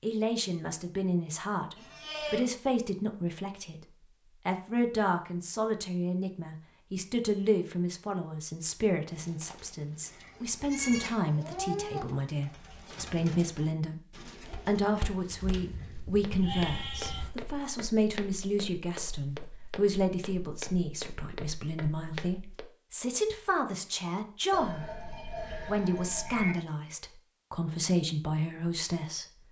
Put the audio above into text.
Elation must have been in his heart, but his face did not reflect it. Ever a dark and solitary enigma, he stood aloof from his followers in spirit as in substance. "We spent some time at the tea-table, my dear," explained Miss Belinda, "and afterwards we conversed." "The first was made for Miss Lucia Gaston, who is Lady Theobald's niece," replied Miss Belinda mildly. "Sit in father's chair, John." Wendy was scandalised. Conversation by her hostess.